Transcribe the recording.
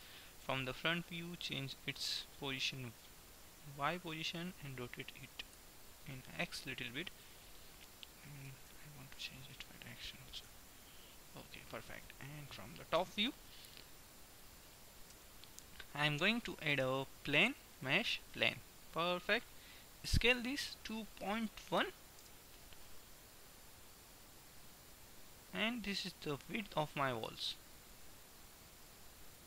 From the front view, change its position Y position and rotate it in X little bit. I want to change it by direction also. Okay, perfect. And from the top view, I am going to add a plane, mesh plane. Perfect. Scale this to 0.1, and this is the width of my walls.